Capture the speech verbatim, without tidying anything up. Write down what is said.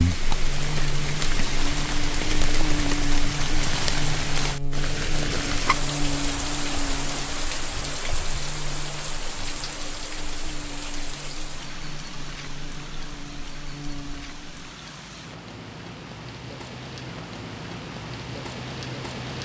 (no speech)